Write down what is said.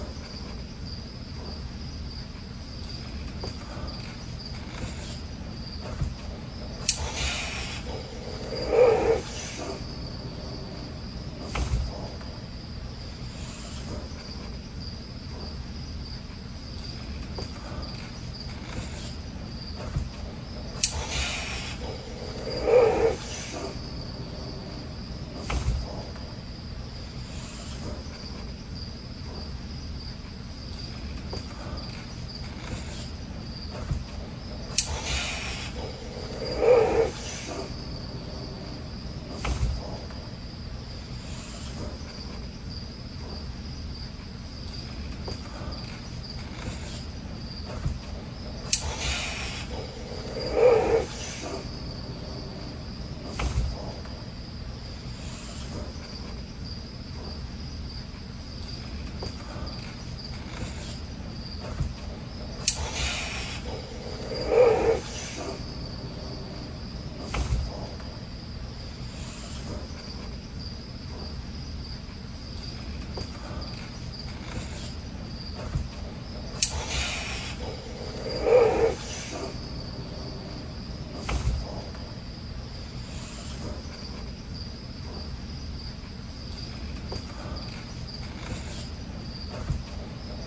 (no speech)